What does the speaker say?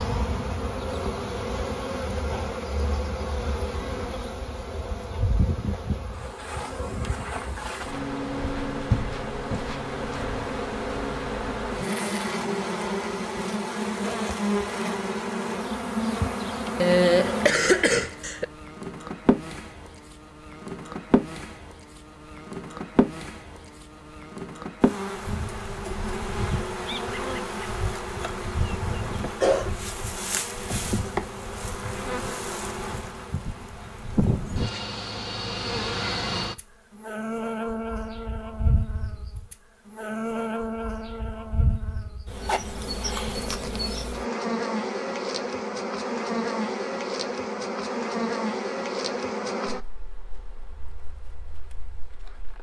(no speech)